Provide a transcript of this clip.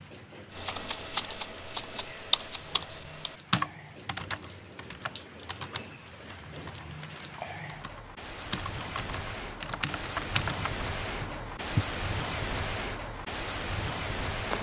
(no speech)